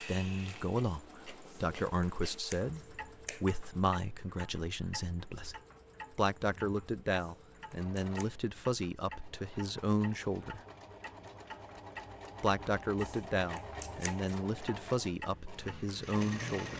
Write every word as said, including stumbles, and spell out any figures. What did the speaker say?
"Then go along," Doctor Arnquist said, "with my congratulations and blessing." Black Doctor looked at Dal, and then lifted Fuzzy up to his own shoulder. Black Doctor looked at Dal, and then lifted Fuzzy up to his own shoulder.